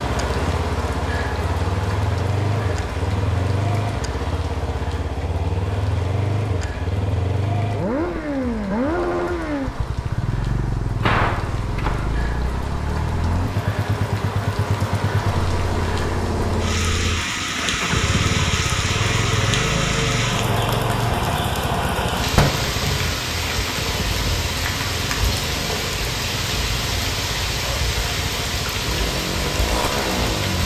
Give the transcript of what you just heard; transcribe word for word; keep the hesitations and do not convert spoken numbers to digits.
(no speech)